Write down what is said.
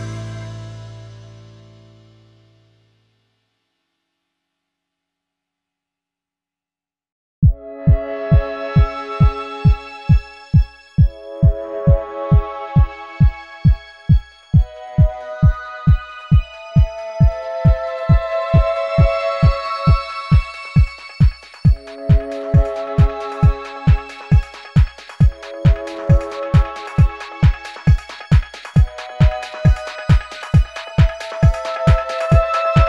(no speech)